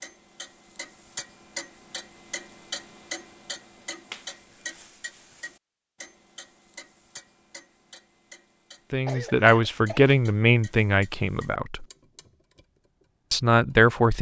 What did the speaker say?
Things that I was forgetting the main thing I came about. It's not therefore